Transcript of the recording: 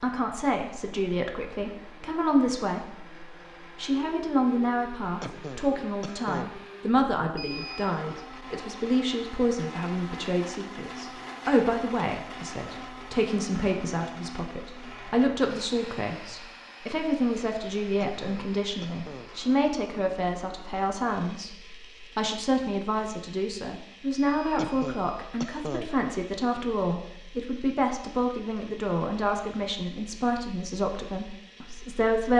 "I can't say," said Juliet quickly. "Come along this way." She hurried along the narrow path, talking all the time. The mother, I believe, died. It was believed she was poisoned for having betrayed secrets. "Oh, by the way," he said, taking some papers out of his pocket, "I looked up the Saul case. If everything is left to Juliet unconditionally, she may take her affairs out of Hale's hands. I should certainly advise her to do so." It was now about 4 o'clock, and Cuthbert fancied that after all, it would be best to boldly ring at the door and ask admission in spite of Mrs. Octagon. "Is there